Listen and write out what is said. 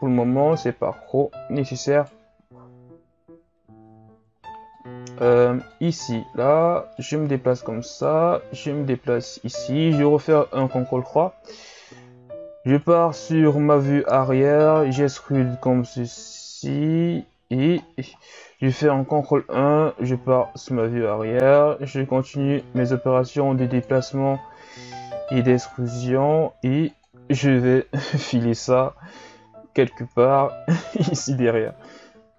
Pour le moment, c'est pas trop nécessaire. Ici, là, je me déplace comme ça. Je me déplace ici. Je vais refaire un CTRL-3. Je pars sur ma vue arrière. J'extrude comme ceci. Et je fais un CTRL-1. Je pars sur ma vue arrière. Je continue mes opérations de déplacement et d'extrusion. Et je vais filer ça quelque part ici derrière.